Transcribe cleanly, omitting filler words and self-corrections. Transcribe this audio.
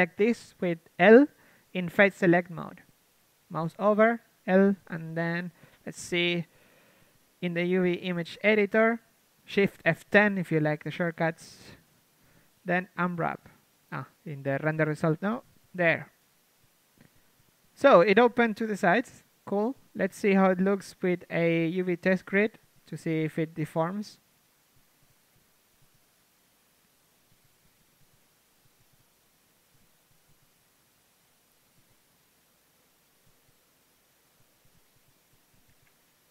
like this with L in fade select mode. Mouse over L, and then let's see in the UV image editor, Shift F10 if you like the shortcuts, then unwrap. In the render result now, there. So it opened to the sides. Cool. Let's see how it looks with a UV test grid to see if it deforms.